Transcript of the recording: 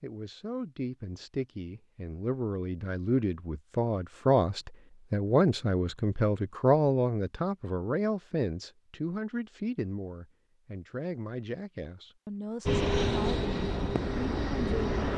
It was so deep and sticky and liberally diluted with thawed frost that once I was compelled to crawl along the top of a rail fence 200 feet and more and drag my jackass. Oh no, this is